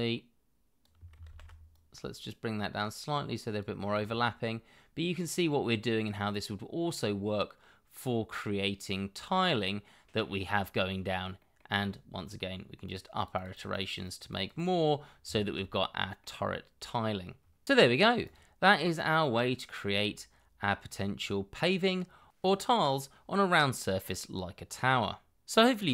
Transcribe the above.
So let's just bring that down slightly so they're a bit more overlapping. But you can see what we're doing and how this would also work for creating tiling that we have going down. And once again, we can just up our iterations to make more so that we've got our turret tiling. So there we go. That is our way to create our potential paving or tiles on a round surface like a tower. So hopefully